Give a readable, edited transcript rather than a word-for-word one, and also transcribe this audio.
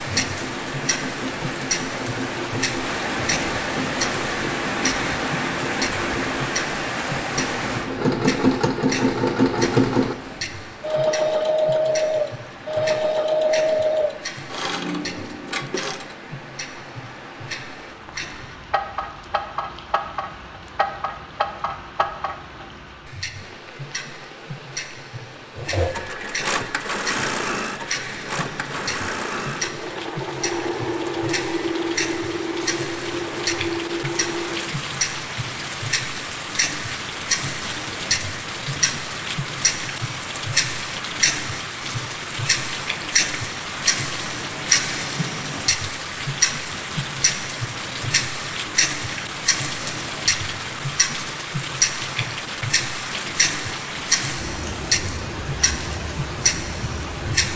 (no speech)